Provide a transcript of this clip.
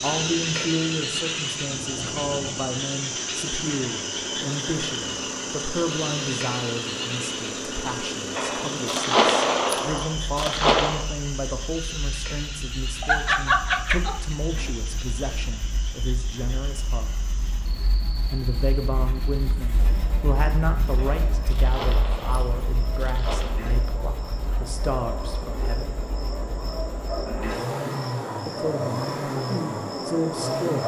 all the inferior circumstances called by men superior, ambition, the purblind desires of instinct, passions, covetousness, driven far from anything by the wholesome restraints of misfortune, took tumultuous possession of his generous heart. And the vagabond windman, who had not the right to gather a flower in the grass of Maypla, the stars from heaven. Before him, so obscure